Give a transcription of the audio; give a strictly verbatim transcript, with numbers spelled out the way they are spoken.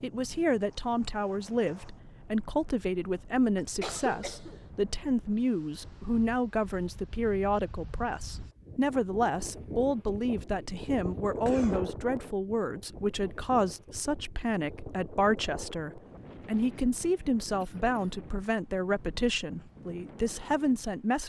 It was here that Tom Towers lived, and cultivated with eminent success the tenth muse who now governs the periodical press. Nevertheless, Old believed that to him were owing those dreadful words which had caused such panic at Barchester, and he conceived himself bound to prevent their repetition. This heaven-sent message